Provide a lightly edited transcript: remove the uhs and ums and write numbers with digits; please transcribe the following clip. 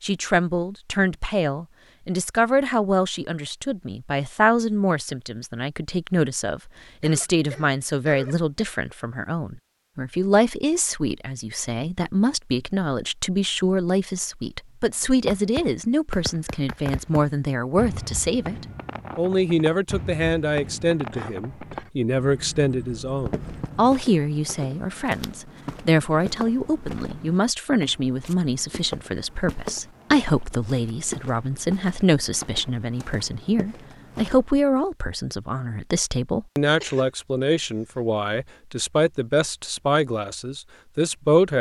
She trembled, turned pale, and discovered how well she understood me by 1,000 more symptoms than I could take notice of, in a state of mind so very little different from her own. Murphy, life is sweet, as you say. That must be acknowledged. To be sure, life is sweet. But sweet as it is, no persons can advance more than they are worth to save it. Only he never took the hand I extended to him. He never extended his own. All here, you say, are friends. Therefore I tell you openly, you must furnish me with money sufficient for this purpose. I hope the lady, said Robinson, hath no suspicion of any person here. I hope we are all persons of honor at this table. A natural explanation for why, despite the best spyglasses, this boat